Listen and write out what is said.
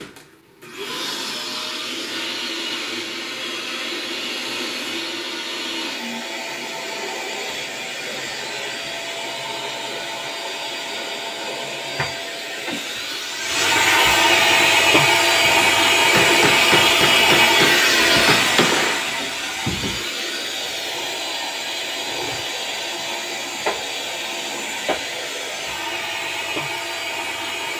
(no speech)